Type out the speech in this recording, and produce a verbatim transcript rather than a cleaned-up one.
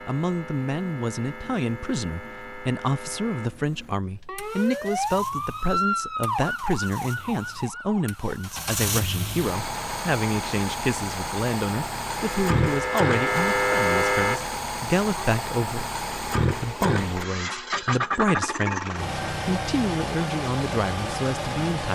Among the men was an Italian prisoner, an officer of the French army, and Nicholas felt that the presence of that prisoner enhanced his own importance as a Russian hero. Having exchanged kisses with the landowner, with whom he was already on the friendliest terms, galloped back over the abominable roads in the brightest frame of mind, continually urging on the driver so as to be in time